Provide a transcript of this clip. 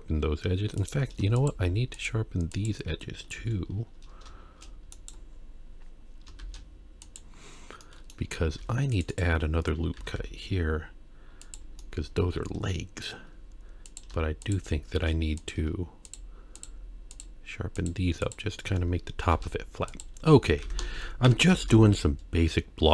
sharpen those edges. In fact, you know what? I need to sharpen these edges too, because I need to add another loop cut here, because those are legs. But I do think that I need to sharpen these up just to kind of make the top of it flat. Okay, I'm just doing some basic block